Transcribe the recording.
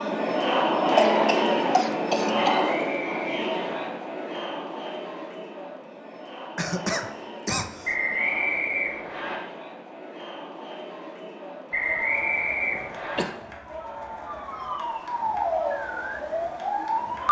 (no speech)